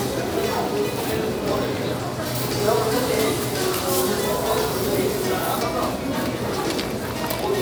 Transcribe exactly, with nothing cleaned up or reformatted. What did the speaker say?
(no speech)